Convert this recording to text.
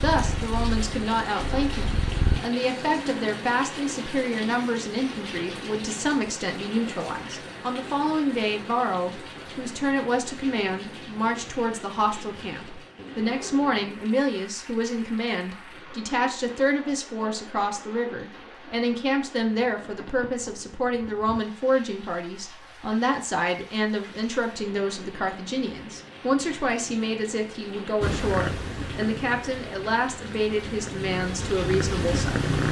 Thus, the Romans could not outflank him, and the effect of their vastly superior numbers in infantry would to some extent be neutralized. On the following day, Varro, whose turn it was to command, marched towards the hostile camp. The next morning, Emilius, who was in command, detached a third of his force across the river, and encamped them there for the purpose of supporting the Roman foraging parties on that side and of interrupting those of the Carthaginians. Once or twice he made as if he would go ashore, and the captain at last abated his demands to a reasonable sum.